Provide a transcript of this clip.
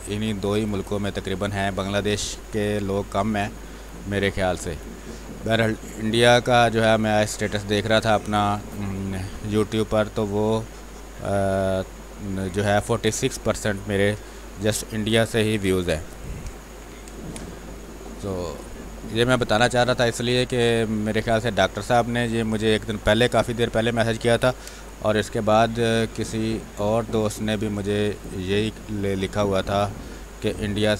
इन्हीं दो ही मुल्कों में तकरीबन हैं, बांग्लादेश के लोग कम हैं मेरे ख्याल से। बहरहाल इंडिया का जो है मैं स्टेटस देख रहा था अपना यूट्यूब पर, तो वो जो है 46% मेरे जस्ट इंडिया से ही व्यूज़ हैं। तो ये मैं बताना चाह रहा था इसलिए कि मेरे ख्याल से डॉक्टर साहब ने ये मुझे एक दिन पहले, काफ़ी देर पहले मैसेज किया था, और इसके बाद किसी और दोस्त ने भी मुझे यही लिखा हुआ था कि इंडिया